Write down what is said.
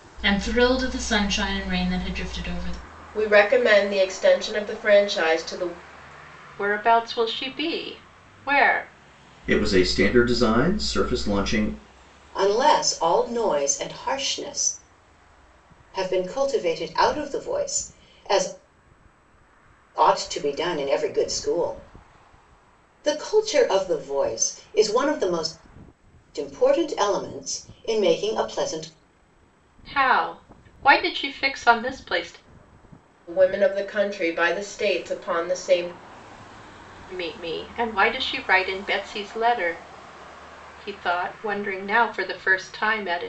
and thrilled at the sunshine and rain that had drifted over them. We recommend the extension of the franchise to the... Whereabouts will she be? Where? It was a standard design, surface launching... Unless all noise and harshness have been cultivated out of the voice, as ought to be done in every good school. The culture of the voice is one of the most important elements in making a pleasant... How? Why did she fix on this place? Women of the country by the states upon the same... Meet me. And why does she write in Betsy's letter? He thought, wondering now for the first time at it.